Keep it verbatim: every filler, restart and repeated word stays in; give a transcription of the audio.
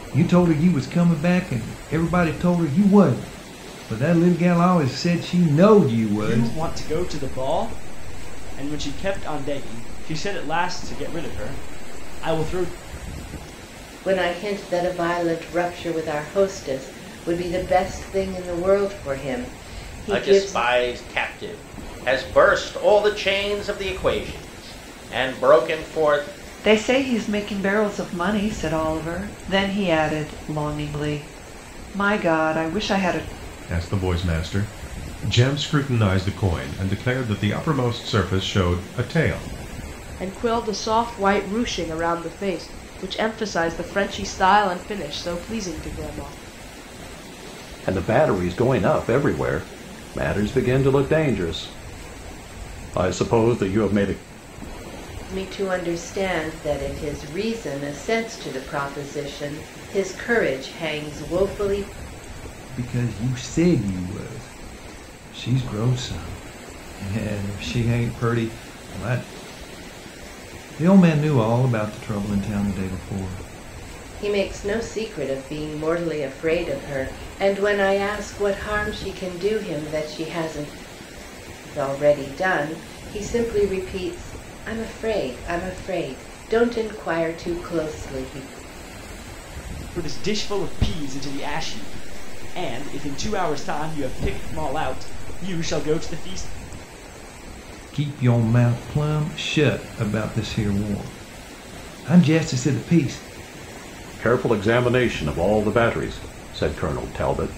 You told her you was coming back and everybody told her you wasn't. But that little gal always said she knowed you was. You want to go to the ball? And when she kept on begging, she said at last to get rid of her, I will throw... When I hint that a violent rupture with our hostess would be the best thing in the world for him, he a gives... despised captive has burst all the chains of the equations and broken forth. They say he's making barrels of money, said Oliver. Then he added, longingly, my God, I wish I had a... asked the boy's master. Jem scrutinized the coin and declared that the uppermost surface showed a tail. And quilled a soft white ruching around the face, which emphasized the Frenchy style and finish so pleasing to Grandma. And the batteries going up everywhere. Matters begin to look dangerous. I suppose that you have made it... me to understand that if his reason assents to the proposition, his courage hangs woefully... Because you said you was. She's grown some. And if she ain't pretty, well, I... The old man knew all about the trouble in town the day before. He makes no secret of being mortally afraid of her, and when I ask what harm she can do him that she hasn't already done, he simply repeats, I'm afraid, I'm afraid. Don't inquire too closely. He put his dish full of peas into the ash heap, and if in two hours' time you have picked them all out, you shall go to the feast. Keep your mouth plumb shut about this here war. I'm justice of the peace. Careful examination of all the batteries, said Colonel Talbot.